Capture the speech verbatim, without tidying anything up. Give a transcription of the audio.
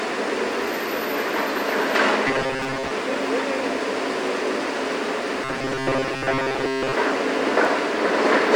(no speech)